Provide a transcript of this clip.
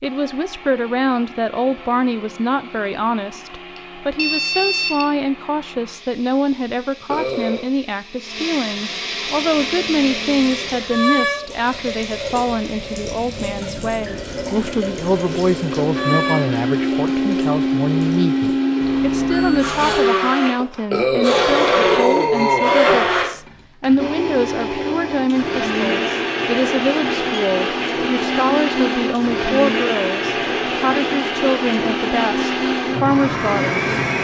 It was whispered around that old Barney was not very honest, but he was so sly and cautious that no one had ever caught him in the act of stealing, although a good many things had been missed after they had fallen into the old man's way. Most of the elder boys and girls milk on an average 14 cows morning and evening. It stood on the top of a high mountain and is built of gold and silver bricks, and the windows are pure diamond crystals. It is a village school, whose scholars would be only poor girls, cottagers' children at the best, farmers' daughters.